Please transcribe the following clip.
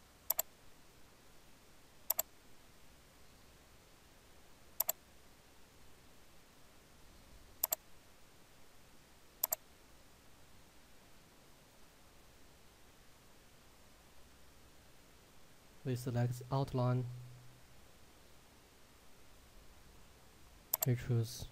We select outline. We choose